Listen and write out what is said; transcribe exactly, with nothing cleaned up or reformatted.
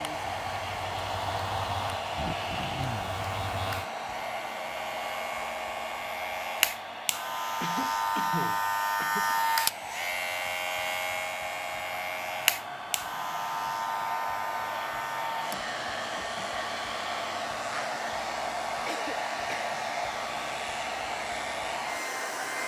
(no speech)